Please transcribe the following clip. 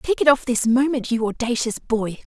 Pick it off this moment, you audacious boy.